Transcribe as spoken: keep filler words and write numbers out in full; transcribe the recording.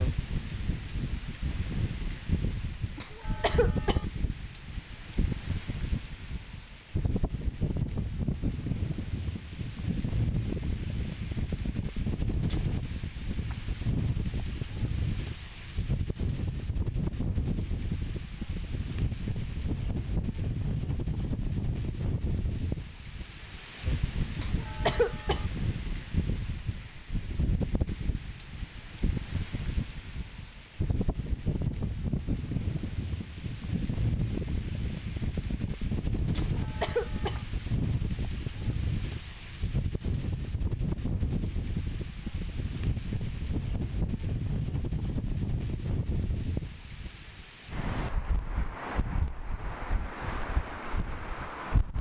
(no speech)